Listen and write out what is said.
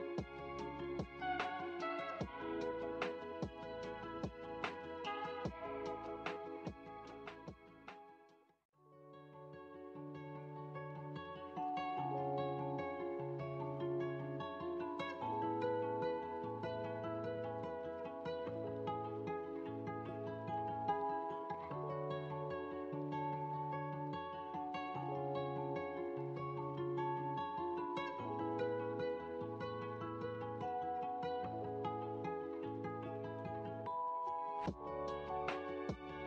(no speech)